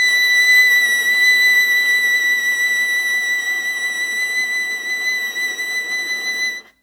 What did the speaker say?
(no speech)